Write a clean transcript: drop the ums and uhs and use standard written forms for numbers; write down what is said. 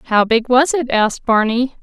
"How big was it?" asked Barney.